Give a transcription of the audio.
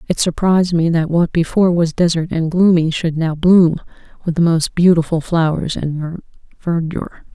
It surprised me that what before was desert and gloomy should now bloom with the most beautiful flowers and verdure.